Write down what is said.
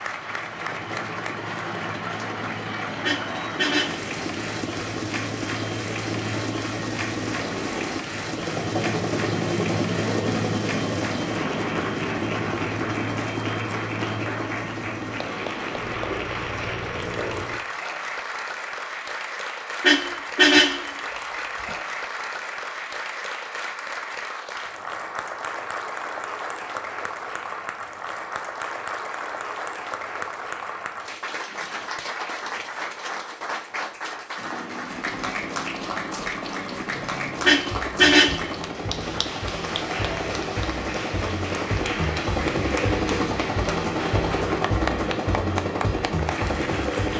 (no speech)